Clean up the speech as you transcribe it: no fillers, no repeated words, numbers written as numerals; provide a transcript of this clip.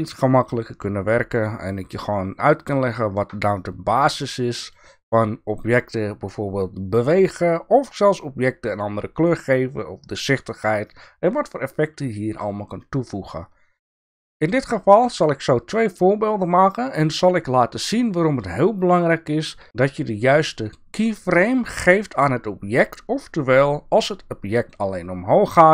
gemakkelijker kunnen werken en ik je gewoon uit kan leggen wat nou de basis is van objecten bijvoorbeeld bewegen of zelfs objecten een andere kleur geven of de zichtigheid en wat voor effecten je hier allemaal kan toevoegen. In dit geval zal ik zo 2 voorbeelden maken en zal ik laten zien waarom het heel belangrijk is dat je de juiste keyframe geeft aan het object, oftewel als het object alleen omhoog gaat,